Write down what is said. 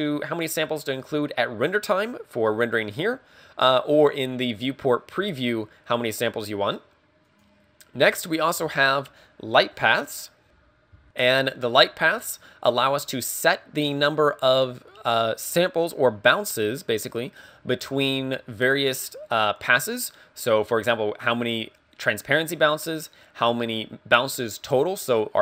how many samples to include at render time for rendering here, or in the viewport preview, how many samples you want. Next, we also have light paths, and the light paths allow us to set the number of samples or bounces, basically, between various passes. So, for example, how many transparency bounces, how many bounces total, so